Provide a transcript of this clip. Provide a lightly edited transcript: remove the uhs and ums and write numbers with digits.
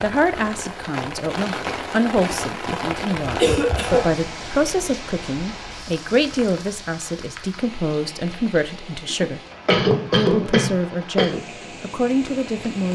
The hard acid kinds are unwholesome if eaten raw, but by the process of cooking, a great deal of this acid is decomposed and converted into sugar. They will preserve or jelly, according to the different modes